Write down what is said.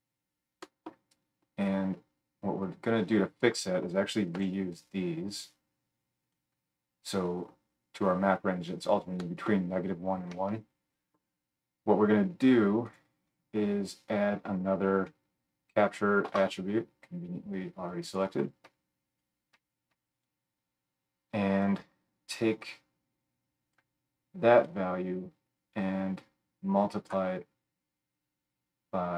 And what we're going to do to fix it is actually reuse these. So to our map range, it's ultimately between -1 and 1. What we're going to do is add another capture attribute, conveniently already selected, and take that value and multiply it by